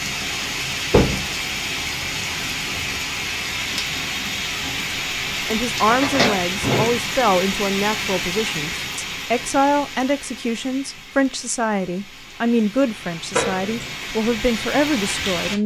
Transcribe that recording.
and his arms and legs always fell into unnatural positions. Exile and executions, French society, I mean good French society, will have been forever destroyed, and